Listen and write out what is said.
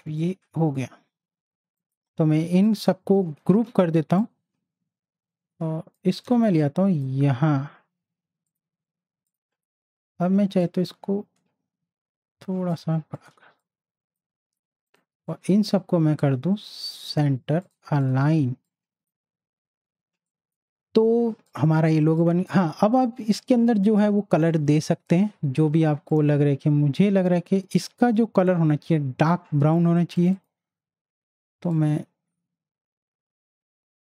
तो ये हो गया। तो मैं इन सबको ग्रुप कर देता हूँ और इसको मैं ले आता हूँ यहाँ। अब मैं चाहे तो इसको थोड़ा सा बड़ा कर और इन सबको मैं कर दूँ सेंटर अलाइन। तो हमारा ये लोगो बन गया। हाँ, अब आप इसके अंदर जो है वो कलर दे सकते हैं जो भी आपको लग रहा है। कि मुझे लग रहा है कि इसका जो कलर होना चाहिए डार्क ब्राउन होना चाहिए। तो मैं